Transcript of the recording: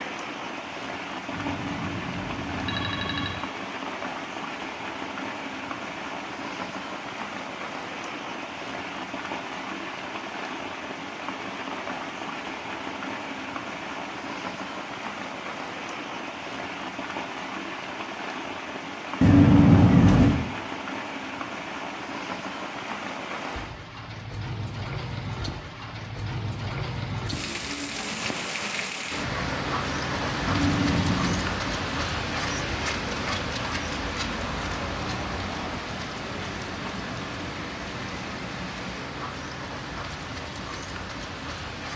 (no speech)